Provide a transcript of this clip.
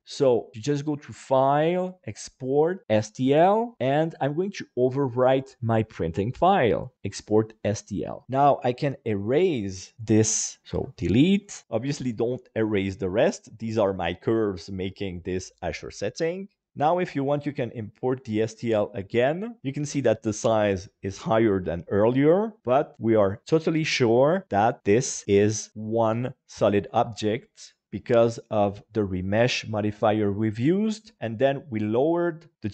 So you just go to File, Export, STL, and I'm going to overwrite my printing file, Export STL. Now I can erase this, so delete. Obviously don't erase the rest. These are my curves making this Azure setting. Now, if you want, you can import the STL again. You can see that the size is higher than earlier, but we are totally sure that this is one solid object because of the remesh modifier we've used. And then we lowered the